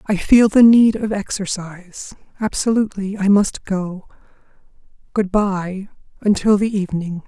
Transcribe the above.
I feel the need of exercise. Absolutely, I must go. Goodbye until the evening.